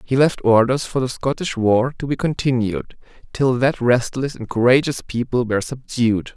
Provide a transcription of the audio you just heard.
He left orders for the Scottish War to be continued, till that restless and courageous people were subdued.